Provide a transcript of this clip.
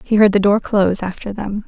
He heard the door close after them.